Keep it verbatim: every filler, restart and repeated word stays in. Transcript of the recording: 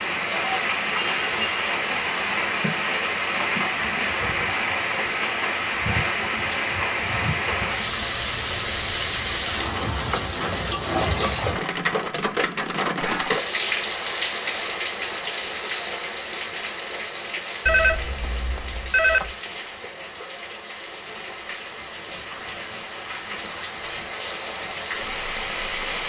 (no speech)